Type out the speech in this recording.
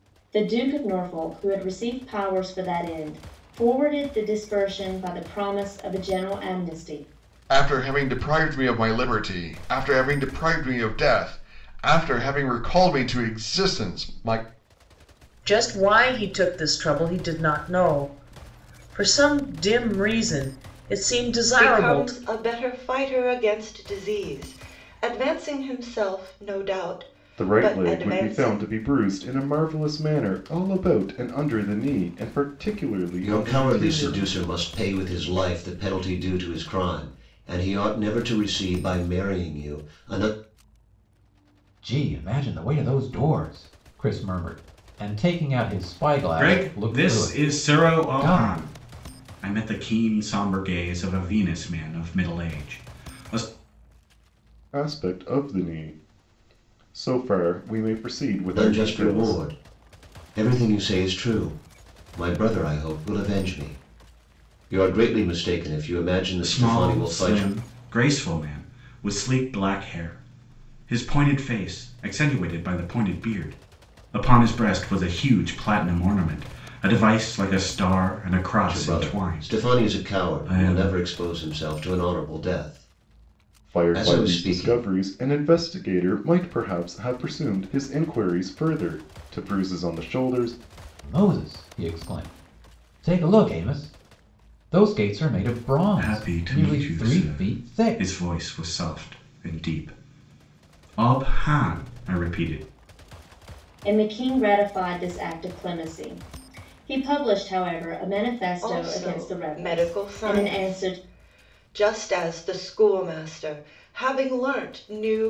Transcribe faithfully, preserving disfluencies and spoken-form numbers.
The Duke of Norfolk, who had received powers for that end, forwarded the dispersion by the promise of a general amnesty. After having deprived me of my liberty, after having deprived me of death, after having recalled me to existence, my... Just why he took this trouble he did not know. For some dim reason, it seemed desirable... Becomes a better fighter against disease, advancing himself, no doubt. The right leg would be found to be bruised in a marvelous manner all about and under the knee, and particularly... Your cowardly seducer must pay with his life the penalty due to his crime, and he ought never to receive by marrying you another... Gee, imagine the weight of those doors, Chris murmured, and taking out his spyglass, Greg, looked this through it. Is Cyril Ohan. I met the keen, somber gaze of a Venus man of middle age. A... Aspect of the knee. So far, we may proceed with our just reward. Everything you say is true. My brother, I hope, will avenge me. You are greatly mistaken if you imagine that Stefani will fight you. Small, graceful man, with sleek black hair. His pointed face, accentuated by the pointed beard. Upon his breast was a huge platinum ornament, a device like a star and a cross entwined. Stefani is a coward and will never expose himself to an honorable death. Fired by these discoveries, an investigator might perhaps have pursued his inquiries further, to bruises on the shoulders. Moses, he exclaimed. Take a look, Amos. Those gates are made of bronze, Happy to nearly meet you, three sir. feet thick. His voice was soft and deep. Ob-Han, I repeated. And the king ratified this act of clemency. He published, however, a manifesto also against the rebels, medical science, and an answer... Just as the schoolmaster, having learnt new